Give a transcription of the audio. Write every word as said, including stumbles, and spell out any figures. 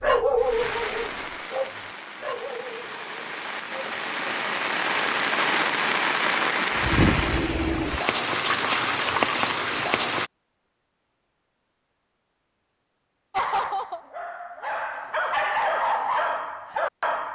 (no speech)